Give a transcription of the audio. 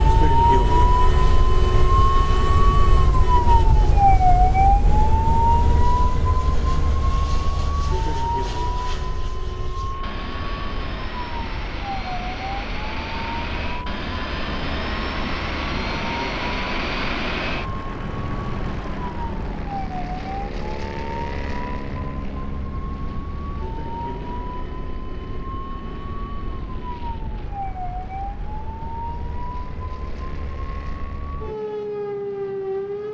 (no speech)